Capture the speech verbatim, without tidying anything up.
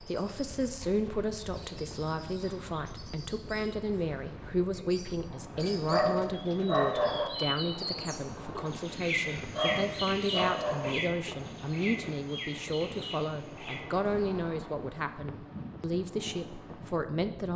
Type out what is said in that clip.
The officers soon put a stop to this lively little fight and took Brandon and Mary, who was weeping as any right-minded woman would, down into the cabin for consultation. If they find it out in mid-ocean, a mutiny would be sure to follow, and God only knows what would happen. Leave the ship, for it meant that